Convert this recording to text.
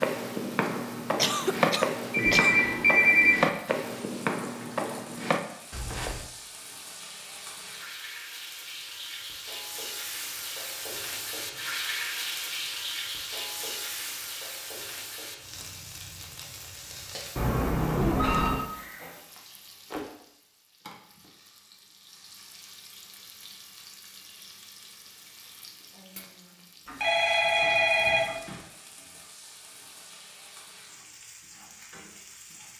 (no speech)